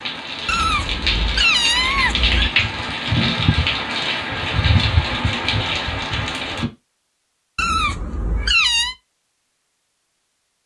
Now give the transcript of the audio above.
(no speech)